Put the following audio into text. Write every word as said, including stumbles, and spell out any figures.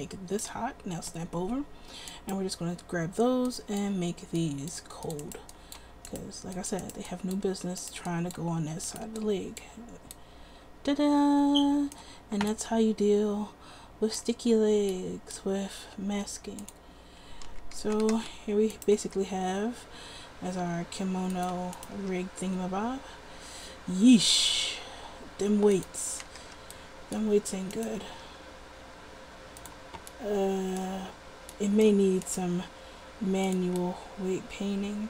make this hot. Now snap over, and we're just going to grab those and make these cold, because like I said, they have no business trying to go on that side of the leg. Ta-da! And that's how you deal with sticky legs with masking. So here we basically have as our kimono rig thingamabob. Yeesh, them weights, them weights ain't good. Uh, it may need some manual weight painting,